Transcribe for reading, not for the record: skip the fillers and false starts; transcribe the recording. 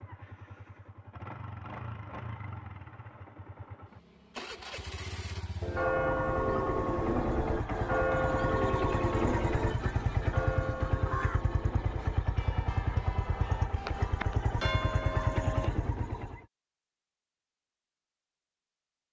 (no speech)